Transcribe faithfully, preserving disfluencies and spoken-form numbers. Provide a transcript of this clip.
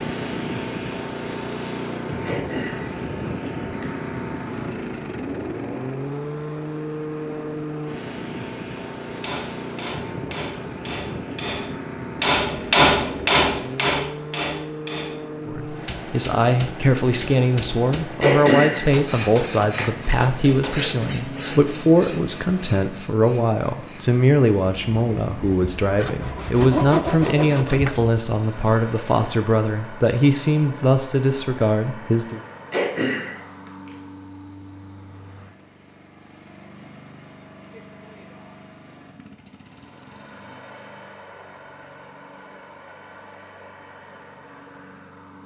his eye carefully scanning the swarm over a wide space on both sides of the path he was pursuing. But Fort was content for a while to merely watch Mona, who was driving. It was not from any unfaithfulness on the part of the foster brother that he seemed thus to disregard his duty.